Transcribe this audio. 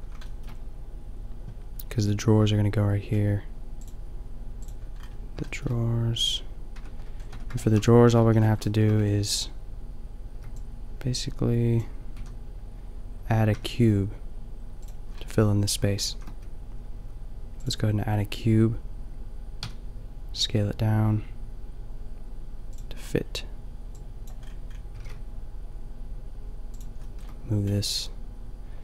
because the drawers are going to go right here. The drawers. And for the drawers, all we're going to have to do is basically add a cube to fill in the space. Let's go ahead and add a cube. Scale it down to fit. Move this